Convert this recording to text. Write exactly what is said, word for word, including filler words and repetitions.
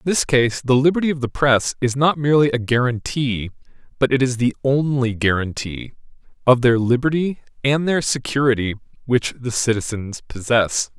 this case, the liberty of the press is not merely a guarantee, but it is the only guarantee of their liberty and their security which the citizens possess.